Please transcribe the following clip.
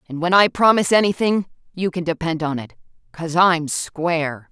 And when I promise anything, you can depend on it, 'cause I'm square.